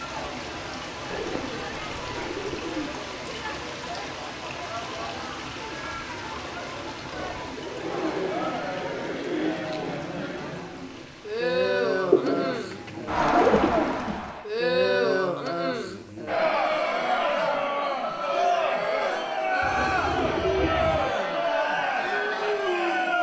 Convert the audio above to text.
(no speech)